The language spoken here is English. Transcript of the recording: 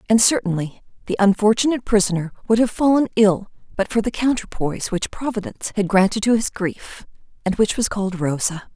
And certainly, the unfortunate prisoner would have fallen ill but for the counterpoise which Providence had granted to his grief, and which was called Rosa.